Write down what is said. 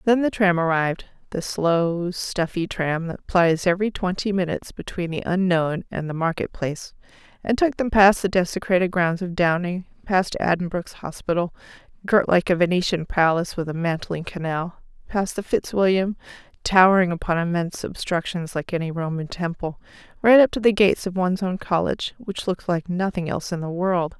Then the tram arrived, the slow, stuffy tram that plies every 20 minutes between the unknown and the marketplace, and took them past the desecrated grounds of Downing, past Addenbrooke's Hospital, girt like a Venetian palace with a mantling canal, past the Fitzwilliam, towering upon immense obstructions like any Roman temple, right up to the gates of one's own college, which looked like nothing else in the world.